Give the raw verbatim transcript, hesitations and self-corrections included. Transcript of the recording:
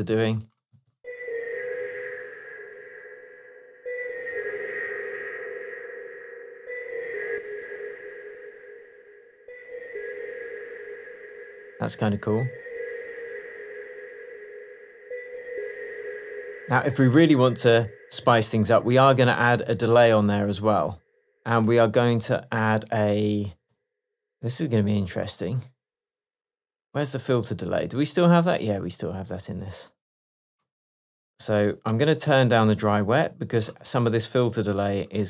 doing. That's kind of cool. Now, if we really want to spice things up, we are going to add a delay on there as well. And we are going to add a, this is going to be interesting. Where's the filter delay? Do we still have that? Yeah, we still have that in this. So I'm going to turn down the dry wet because some of this filter delay is